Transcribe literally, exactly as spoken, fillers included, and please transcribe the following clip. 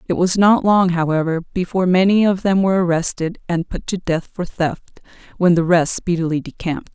It was not long, however, before many of them were arrested and put to death for theft, when the rest speedily decamped.